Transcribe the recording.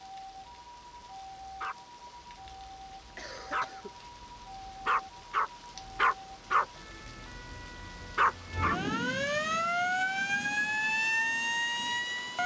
(no speech)